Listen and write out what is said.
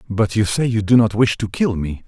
But you say you do not wish to kill me.